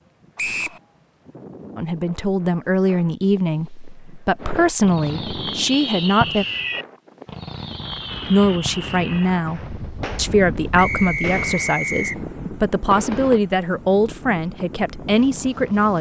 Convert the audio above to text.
had been told them earlier in the evening, but personally, she had not been, nor was she frightened now. Fear of the outcome of the exercises, but the possibility that her old friend had kept any secret knowledge